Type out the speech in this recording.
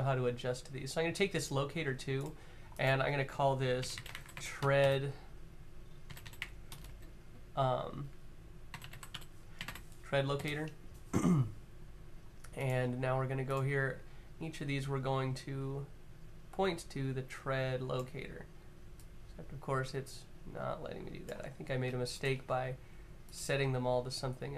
how to adjust these. So I'm going to take this locator 2, and I'm going to call this tread tread locator. And now we're going to go here. Each of these we're going to point to the tread locator. Except of course it's not letting me do that. I think I made a mistake by setting them all to something